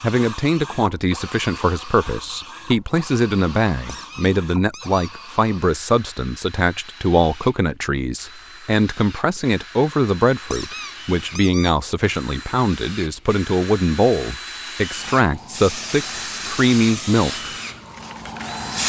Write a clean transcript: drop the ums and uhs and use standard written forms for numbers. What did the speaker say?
Having obtained a quantity sufficient for his purpose, he places it in a bag made of the net-like fibrous substance attached to all coconut trees, and compressing it over the breadfruit, which being now sufficiently pounded is put into a wooden bowl, extracts a thick, creamy milk.